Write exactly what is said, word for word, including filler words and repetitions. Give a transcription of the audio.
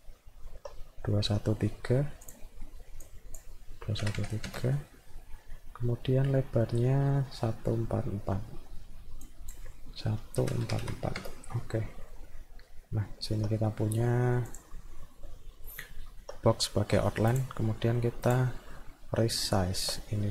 dua satu tiga dua satu tiga, kemudian lebarnya seratus empat puluh empat seratus empat puluh empat. Oke, nah sini kita punya box sebagai outline, kemudian kita resize ini